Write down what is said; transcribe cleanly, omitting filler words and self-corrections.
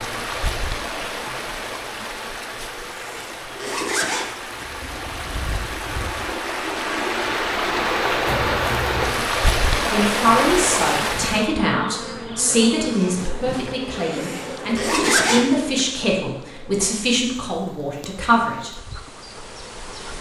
When the car is soaked, take it out, see that it is perfectly clean and put it in the fish kettle with sufficient cold water to cover it.